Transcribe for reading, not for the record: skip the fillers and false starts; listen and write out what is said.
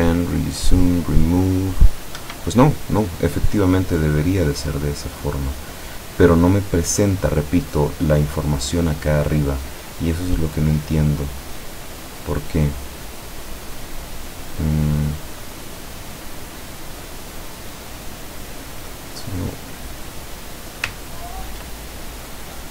and resume, remove. Pues no, efectivamente debería de ser de esa forma, pero no me presenta, repito, la información acá arriba, y eso es lo que no entiendo. ¿Por qué?